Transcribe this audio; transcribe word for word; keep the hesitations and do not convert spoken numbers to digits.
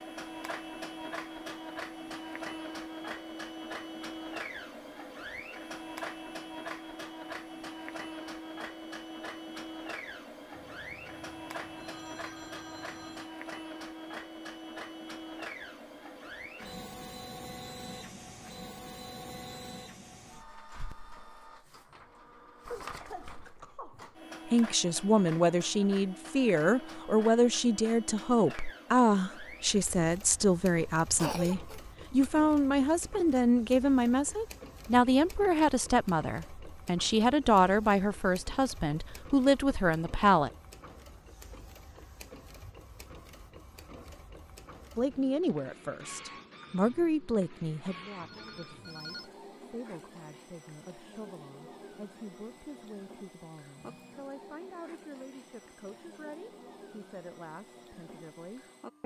Anxious woman, whether she need fear or whether she dared to hope. "Ah," she said, still very absently. "You found my husband and gave him my message?" Now the emperor had a stepmother, and she had a daughter by her first husband who lived with her in the palace. Blakeney anywhere at first. Marguerite Blakeney had watched the slight, sable-clad figure of Chauvelin as he worked his way through the ballroom. "Shall I find out if your ladyship's coach is ready?" he said at last, tentatively.